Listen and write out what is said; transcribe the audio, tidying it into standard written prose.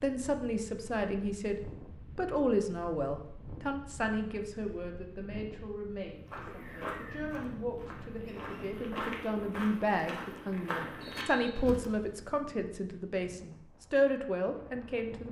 Then suddenly subsiding, he said, "But all is now well. Tante Sunny gives her word that the maid shall remain." The German walked to the head of the bed and took down a blue bag that hung there. Sunny poured some of its contents into the basin, stirred it well, and came to the